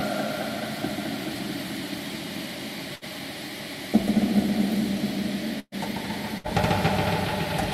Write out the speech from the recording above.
(no speech)